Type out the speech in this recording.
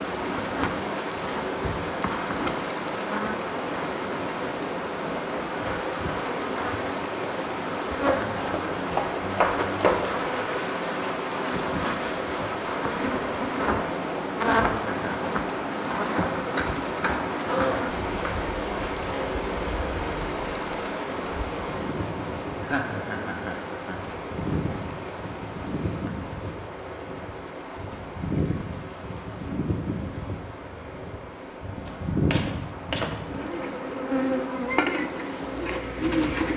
(no speech)